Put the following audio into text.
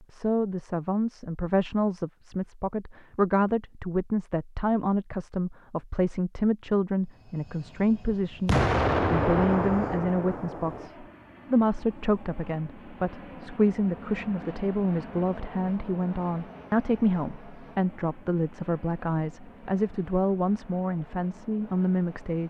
So the savants and professionals of Smith's Pocket were gathered to witness that time-honored custom of placing timid children in a constrained position and bullying them as in a witness box. The master choked up again, but squeezing the cushion of the table in his gloved hand, he went on, "Now take me home," and dropped the lids of her black eyes, as if to dwell once more in fancy on the mimic stage.